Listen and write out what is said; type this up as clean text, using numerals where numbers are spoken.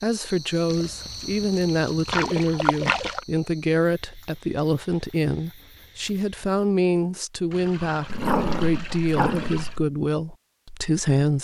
As for Joe's, even in that little interview in the garret at the Elephant Inn, she had found means to win back a great deal of his goodwill. 'Tis hands